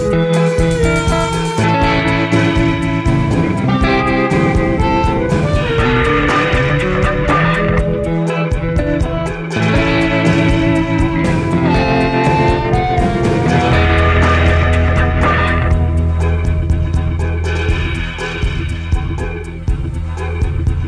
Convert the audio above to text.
(no speech)